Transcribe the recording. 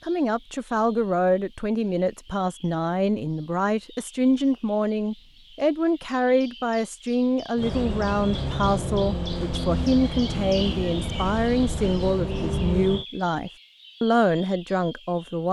Coming up Trafalgar Road at 20 minutes past 9 in the bright, astringent morning, Edwin carried by a string a little round parcel which for him contained the inspiring symbol of his new life. Alone had drunk of the